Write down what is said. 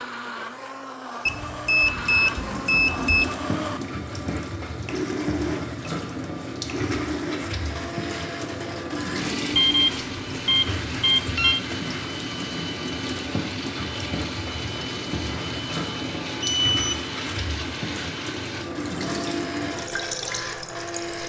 (no speech)